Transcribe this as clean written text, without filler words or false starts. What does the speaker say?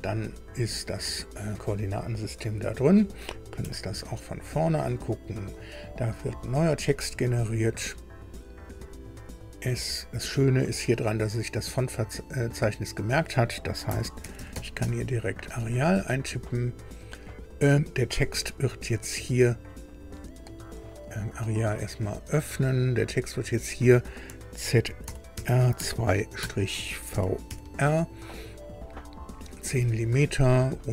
Dann ist das Koordinatensystem da drin. Wir können uns das auch von vorne angucken. Da wird neuer Text generiert. Das Schöne ist hier dran, dass sich das Fontverzeichnis gemerkt hat. Das heißt, ich kann hier direkt Arial eintippen. Der Text wird jetzt hier Arial erstmal öffnen. Der Text wird jetzt hier ZR2-VR 10 mm